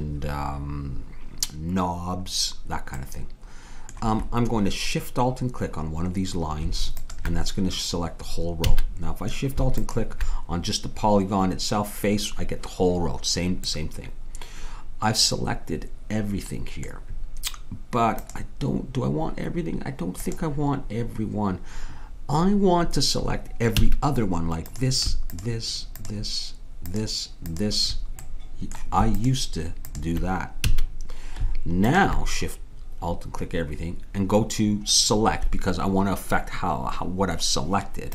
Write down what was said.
knobs, that kind of thing. I'm going to Shift Alt and click on one of these lines, and that's going to select the whole row. Now if I Shift Alt and click on just the polygon itself, face, I get the whole row. Same thing. I've selected everything here, but do I want everything? I don't think I want every one. I want to select every other one, like this. I used to do that. Now Shift Alt and click everything and go to select, because I want to affect what I've selected.